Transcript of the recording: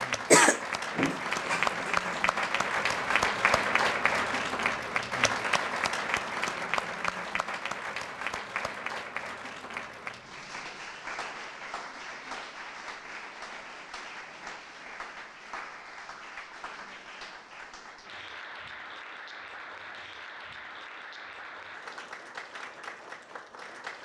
(no speech)